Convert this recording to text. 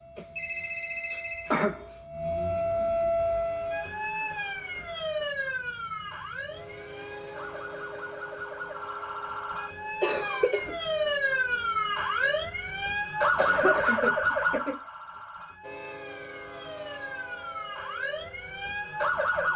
(no speech)